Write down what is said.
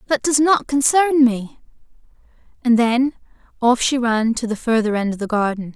That does not concern me." And then off she ran to the further end of the garden.